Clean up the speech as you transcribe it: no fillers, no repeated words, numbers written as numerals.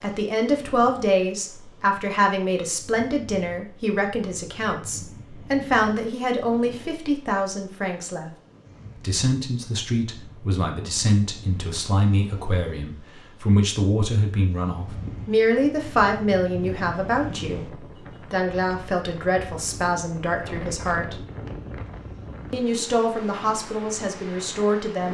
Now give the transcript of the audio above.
At the end of 12 days, after having made a splendid dinner, he reckoned his accounts and found that he had only 50,000 francs left. Descent into the street was like the descent into a slimy aquarium from which the water had been run off. Merely the 5 million you have about you. Danglars felt a dreadful spasm dart through his heart. The you stole from the hospitals has been restored to them